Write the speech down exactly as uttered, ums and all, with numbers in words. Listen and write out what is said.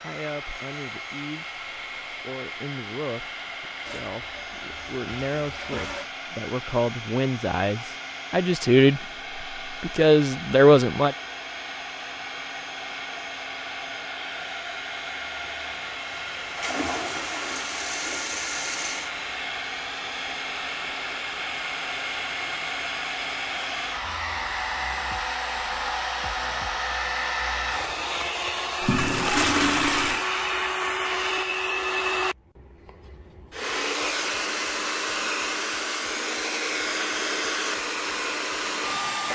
high up under the eaves or in the roof itself were narrow slits that were called wind's eyes. I just hooted because there wasn't much.